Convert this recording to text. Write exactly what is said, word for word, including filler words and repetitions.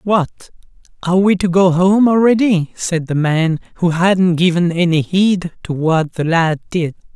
"What? Are we to go home already?" said the man, who hadn't given any heed to what the lad did.